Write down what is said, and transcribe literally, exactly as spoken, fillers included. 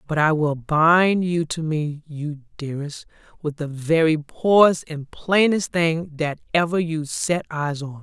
But I will bind you to me, you dearest, with the very poorest and plainest thing that ever you set eyes on.